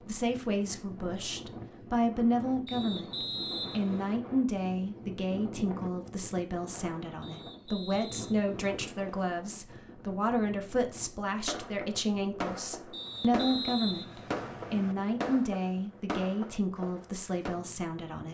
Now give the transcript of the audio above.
The safe ways were bushed by a benevolent government, and night and day the gay tinkle of the sleigh bells sounded on it. The wet snow drenched their gloves. The water underfoot splashed their itching ankles. Benevolent government, and night and day the gay tinkle of the sleigh bells sounded on it.